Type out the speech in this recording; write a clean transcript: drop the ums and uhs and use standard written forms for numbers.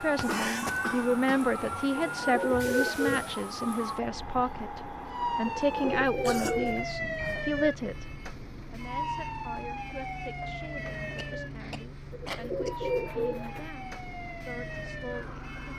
Presently, he remembered that he had several loose matches in his vest pocket, and taking out one of these, he lit it, and then set fire to a thick shaving that was handy, and which, being damp, burned slowly.